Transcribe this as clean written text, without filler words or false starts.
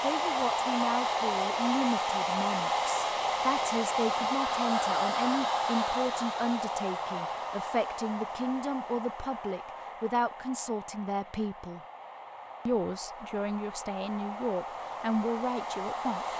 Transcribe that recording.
They were what we now call limited monarchs. That is, they could not enter on any important undertaking affecting the kingdom or the public without consulting their people. Yours during your stay in New York, and will write you at once.